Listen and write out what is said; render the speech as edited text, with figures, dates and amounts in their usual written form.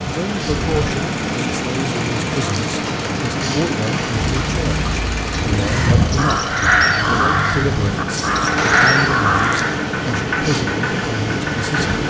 His only precaution, as it says in his prisons, is to walk them into a church, and there help them up. The late deliberates, the hand of lives, and should presently come into the city.